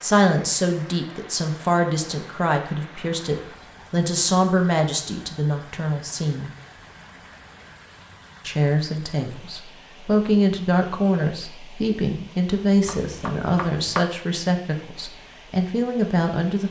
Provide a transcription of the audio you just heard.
Silence so deep that some far distant cry could have pierced it lent a sombre majesty to the nocturnal scene. Chairs and tables, poking into dark corners, peeping into vases and other such receptacles, and feeling about under the